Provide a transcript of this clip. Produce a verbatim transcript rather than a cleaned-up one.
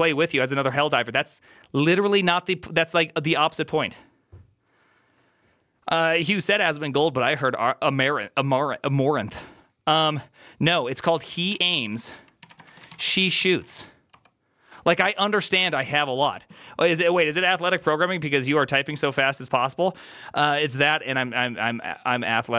play with you as another Helldiver. That's literally not the, that's like the opposite point. Uh, Hugh said Asmund Gold, but I heard Amaranth. Amaranth. Um, no, it's called he aims, she shoots. Like, I understand I have a lot. Oh, is it, wait, is it athletic programming because you are typing so fast as possible? Uh, it's that, and I'm, I'm, I'm, I'm athletic.